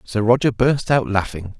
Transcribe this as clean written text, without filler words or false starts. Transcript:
So Roger burst out laughing.